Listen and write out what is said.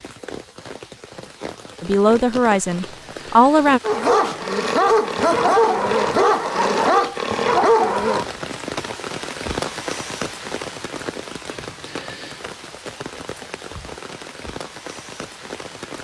Below the horizon, all around.